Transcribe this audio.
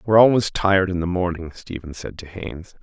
"We're always tired in the morning," Stephen said to Haynes.